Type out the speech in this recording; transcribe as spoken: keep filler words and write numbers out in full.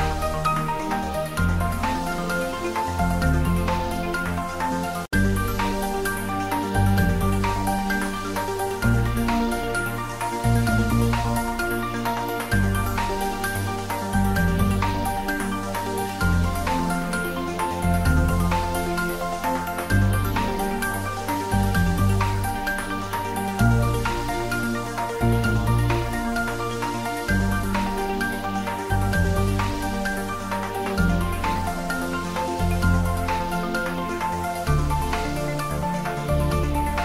(no speech)